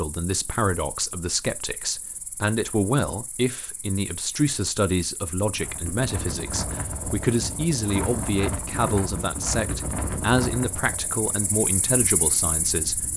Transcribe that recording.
than this paradox of the skeptics, and it were well if, in the abstruser studies of logic and metaphysics, we could as easily obviate the cavils of that sect as in the practical and more intelligible sciences